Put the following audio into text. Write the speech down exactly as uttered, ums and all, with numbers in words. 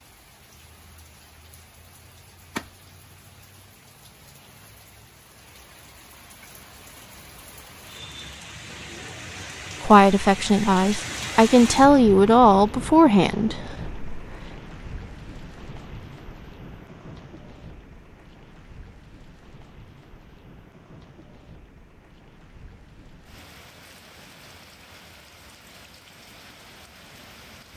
Quiet, affectionate eyes. I can tell you it all beforehand.